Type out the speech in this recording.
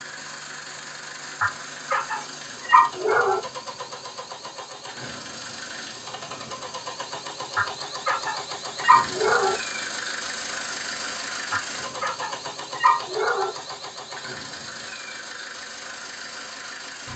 (no speech)